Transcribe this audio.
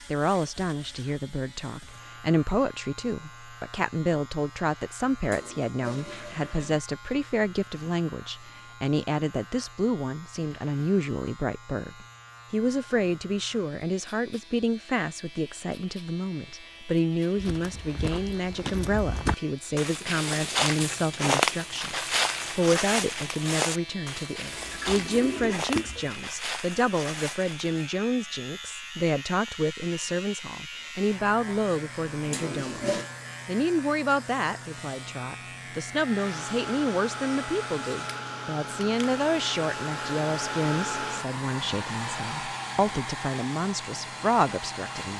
They were all astonished to hear the bird talk, and in poetry too. But Cap'n Bill told Trot that some parrots he had known had possessed a pretty fair gift of language, and he added that this blue one seemed an unusually bright bird. He was afraid, to be sure, and his heart was beating fast with the excitement of the moment, but he knew he must regain the magic umbrella if he would save his comrades and himself from destruction, for without it they could never return to the earth. With Jim Fred Jinks Jones, the double of the Fred Jim Jones Jinks they had talked with in the servants' hall, and he bowed low before the major domo. "They needn't worry about that," replied Trot. "The snub-noses hate me worse than the people do." "That's the end of those short-necked yellow squims," said one, shaking his head. Halted to find a monstrous frog obstructing